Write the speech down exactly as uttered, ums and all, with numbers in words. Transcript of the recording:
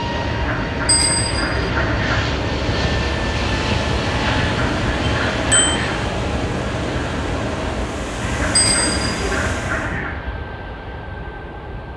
(no speech)